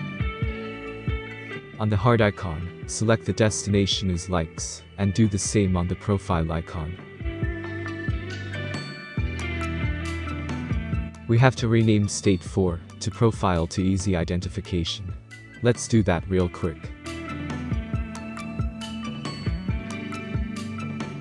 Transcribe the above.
On the heart icon, select the destination as likes, and do the same on the profile icon. We have to rename State 4 to Profile to easy identification. Let's do that real quick.